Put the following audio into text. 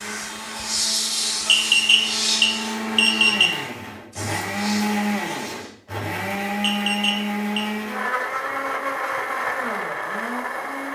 (no speech)